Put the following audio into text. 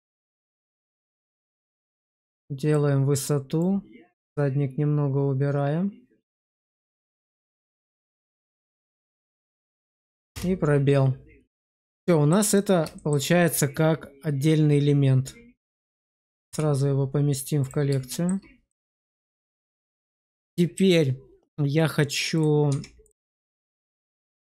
Делаем высоту. Задник немного убираем. И пробел. Все, у нас это получается как отдельный элемент. Сразу его поместим в коллекцию. Теперь я хочу